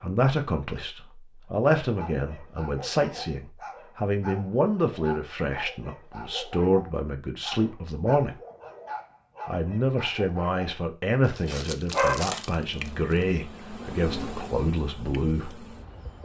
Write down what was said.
and that accomplished, I left him again and went sightseeing, having been wonderfully refreshed and restored by my good sleep of the morning. I had never strained my eyes for anything as I did for that patch of grey against the cloudless blue.